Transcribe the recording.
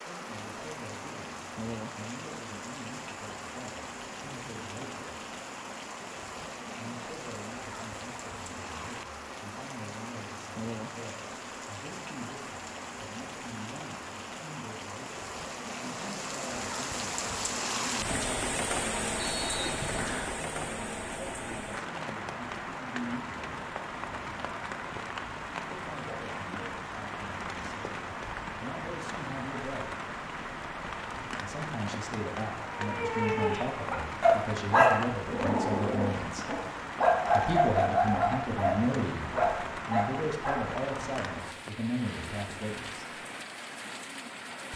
Sometimes she stayed back and let the students know talk about it because she let them know that it makes all the audience. The people had to come up after them and know you. And the biggest part of all excitement is the memory of past greatness.